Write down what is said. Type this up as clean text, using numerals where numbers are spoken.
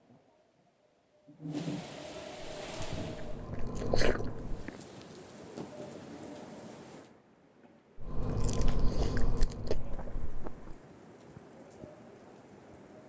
(no speech)